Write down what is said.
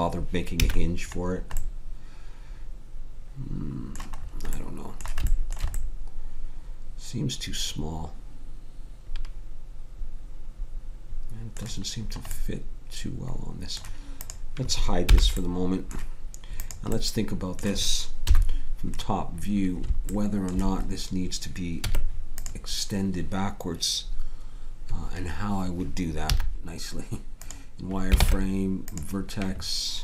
bother making a hinge for it. I don't know. Seems too small. And it doesn't seem to fit too well on this. Let's hide this for the moment. And let's think about this from top view, whether or not this needs to be extended backwards, and how I would do that nicely in wireframe, vertex.